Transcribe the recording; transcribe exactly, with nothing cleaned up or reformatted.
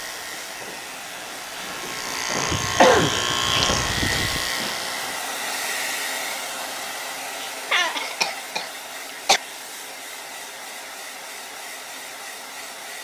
(no speech)